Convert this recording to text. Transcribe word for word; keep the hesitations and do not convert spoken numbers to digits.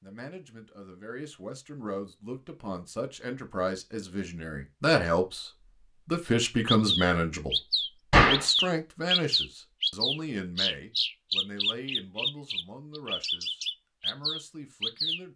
The management of the various western roads looked upon such enterprise as visionary. That helps. The fish becomes manageable. Its strength vanishes. Only in May, when they lay in bundles among the rushes, amorously flickering their